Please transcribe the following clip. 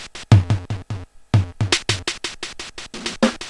(no speech)